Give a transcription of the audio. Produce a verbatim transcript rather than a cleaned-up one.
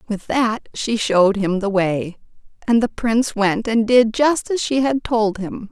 With that, she showed him the way, and the prince went and did just as she had told him.